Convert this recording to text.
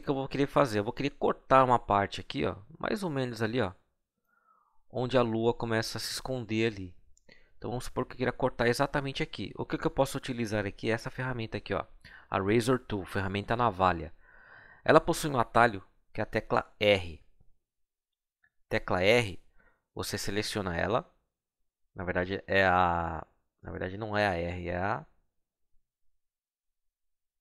que eu vou querer fazer? Eu vou querer cortar uma parte aqui, ó, mais ou menos ali, ó, onde a lua começa a se esconder ali. Então vamos supor que eu queira cortar exatamente aqui. O que eu posso utilizar aqui é essa ferramenta aqui, ó, a Razor Tool, ferramenta navalha. Ela possui um atalho que é a tecla R. Tecla R, você seleciona ela. Na verdade não é a R, é a